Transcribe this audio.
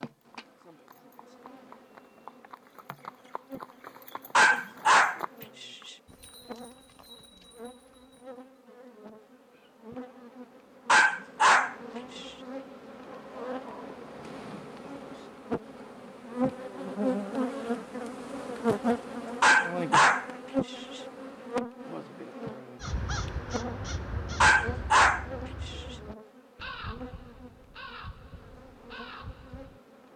(no speech)